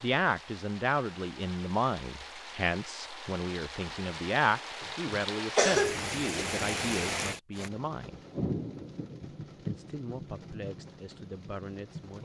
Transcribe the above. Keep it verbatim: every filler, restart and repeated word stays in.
The act is undoubtedly in the mind. Hence, when we are thinking of the act, we readily accept the view that ideas must be in the mind. Un style moins perplexe est le de baronet's mot